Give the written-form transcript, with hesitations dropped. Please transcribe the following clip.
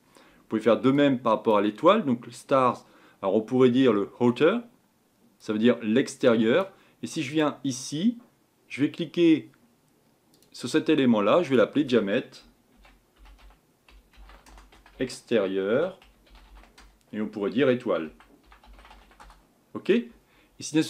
Vous pouvez faire de même par rapport à l'étoile, donc le stars, alors on pourrait dire le outer, ça veut dire l'extérieur. Et si je viens ici, je vais cliquer sur cet élément-là, je vais l'appeler diamètre extérieur, et on pourrait dire étoile. Ok? Et si